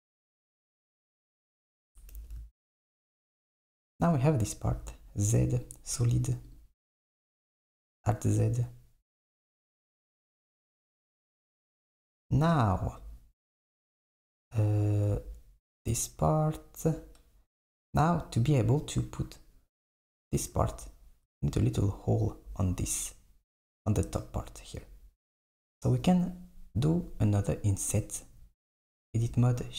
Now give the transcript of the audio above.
Now we have this part, Z, solid, Alt Z. Now, this part, now to be able to put this part into a little hole on this, on the top part here. So we can do another inset, edit mode,